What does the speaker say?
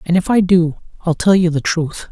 And if I do, I'll tell you the truth.